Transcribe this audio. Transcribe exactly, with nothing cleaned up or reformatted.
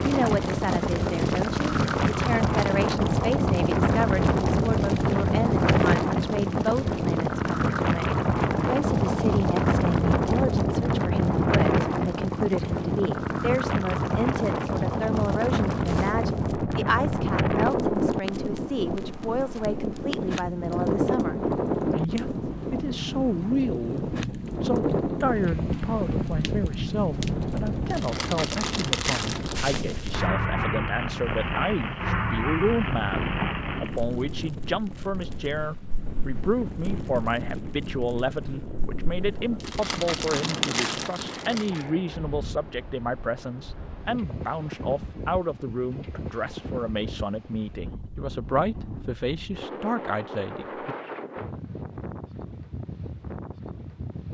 You know what the setup is there, don't you? The Terran Federation Space Navy discovered and explored both fuel and electronics, which made both planets public domain. The place of the city next day made diligent search for human goods, and they concluded him to be. There's the most intense sort of thermal erosion you can imagine. The ice cap melts in the spring to a sea, which boils away completely by the middle of the summer. Yeah, it is so real. So dire part of my very self that I cannot help acting upon it. I gave the self-evident answer that I should be a real man, upon which he jumped from his chair, reproved me for my habitual levity, which made it impossible for him to discuss any reasonable subject in my presence, and bounced off out of the room to dress for a Masonic meeting. She was a bright, vivacious, dark-eyed lady,